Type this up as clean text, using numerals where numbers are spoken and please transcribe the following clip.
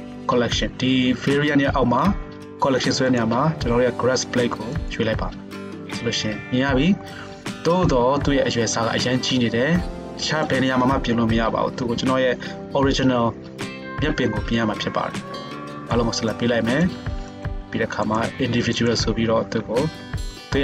collection ဒီ variant ရဲ့အောက်မှာ collection ဆိုတဲ့နေရာမှာကျွန်တော်တို့ရဲ့ grass plate ကိုရွှေ့လိုက်ပါဆိုလို့ရှိရင်မြင်ရပြီသို့တော့သူ့ရဲ့အရွယ်အစားကအရန်ကြီးနေတယ်ရှားဘယ်နေရာမှာမှပြင်လို့မရပါဘူးသူကိုကျွန်တော်ရဲ့ original မျက်ပင်ကိုပြင်ရမှာဖြစ်ပါတယ်အားလုံးကိုဆက်လက်ပေးလိုက်မယ်ပြီးတဲ့အခါမှာ individual ဆိုပြီးတော့သူကို